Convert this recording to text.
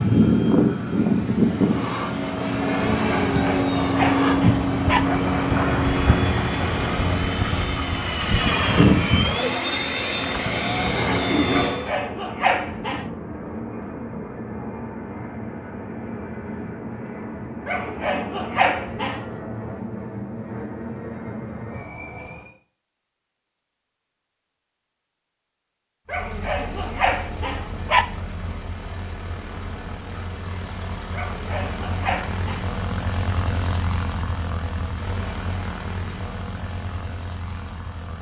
(no speech)